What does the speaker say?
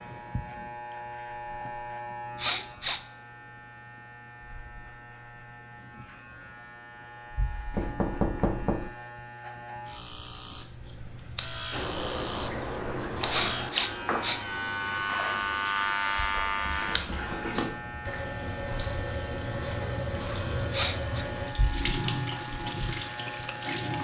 (no speech)